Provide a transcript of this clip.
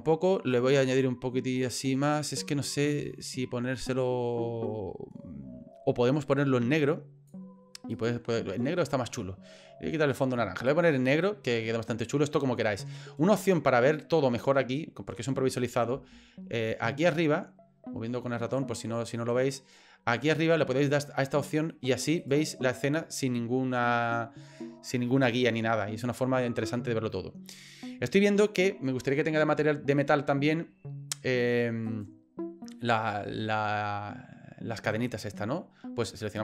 poco. Le voy a añadir un poquitín así más. Es que no sé si ponérselo... O podemos ponerlo en negro. Y en negro está más chulo. Voy a quitar el fondo naranja. Le voy a poner en negro, que queda bastante chulo. Esto como queráis. Una opción para ver todo mejor aquí, porque es un provisualizado. Aquí arriba, moviendo con el ratón, por si no lo veis. Aquí arriba le podéis dar a esta opción y así veis la escena sin ninguna guía ni nada. Y es una forma interesante de verlo todo. Estoy viendo que me gustaría que tenga de material de metal también las cadenitas estas, ¿no? Pues seleccionamos